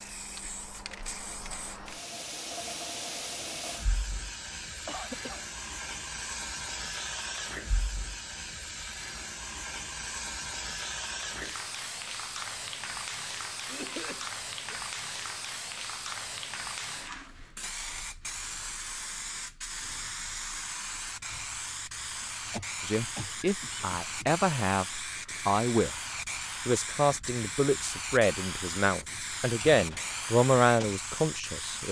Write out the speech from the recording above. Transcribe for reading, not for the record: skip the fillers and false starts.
If I ever have, I will. He was casting the bullets of bread into his mouth, and again, Romorano was conscious